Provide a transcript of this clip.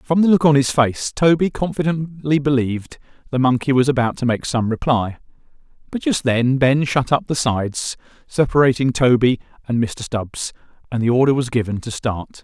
From the look on his face, Toby confidently believed the monkey was about to make some reply. But just then Ben shut up the sides, separating Toby and Mr. Stubbs, and the order was given to start.